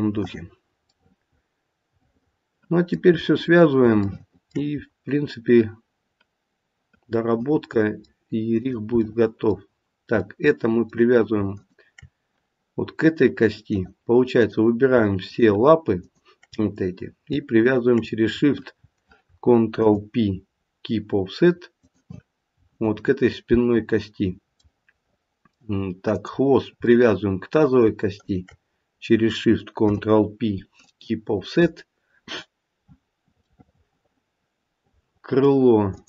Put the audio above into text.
духе. Ну а теперь все связываем, и в принципе доработка и риг будет готов. Так, это мы привязываем вот к этой кости. Получается, выбираем все лапы вот эти и привязываем через Shift Ctrl-P Keep Offset вот к этой спинной кости. Так, хвост привязываем к тазовой кости через Shift Ctrl-P Keep Offset. Крыло